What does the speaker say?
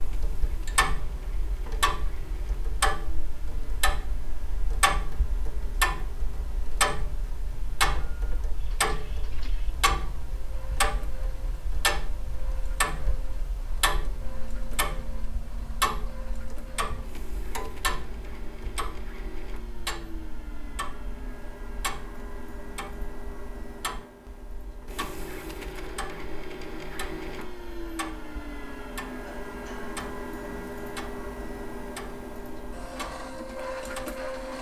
(no speech)